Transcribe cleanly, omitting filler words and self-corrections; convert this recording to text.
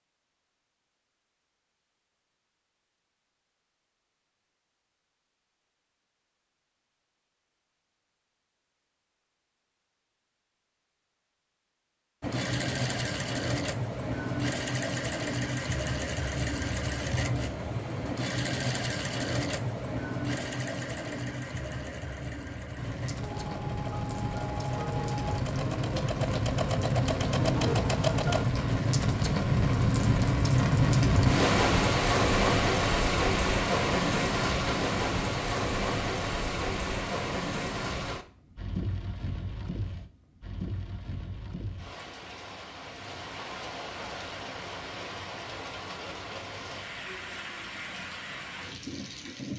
(no speech)